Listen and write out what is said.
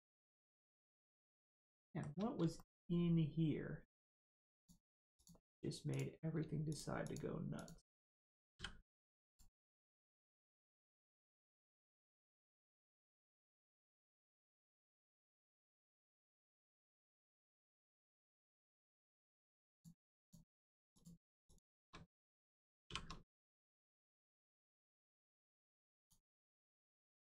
And what was in here just made everything decide to go nuts.